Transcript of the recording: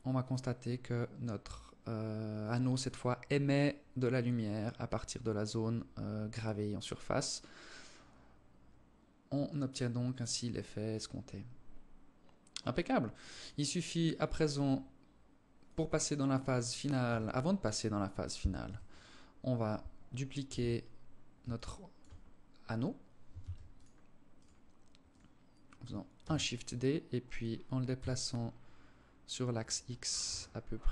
on va constater que notre anneau, cette fois, émet de la lumière à partir de la zone gravée en surface. On obtient donc ainsi l'effet escompté. Impeccable. Il suffit à présent, pour passer dans la phase finale, avant de passer dans la phase finale, on va dupliquer notre anneau en faisant un Shift D et puis en le déplaçant sur l'axe X à peu près